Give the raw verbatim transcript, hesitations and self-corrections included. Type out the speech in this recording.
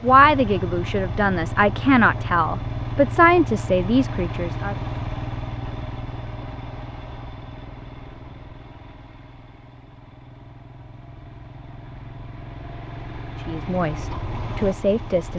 Why the Gigaboo should have done this, I cannot tell, but scientists say these creatures are... Cheese moist to a safe distance.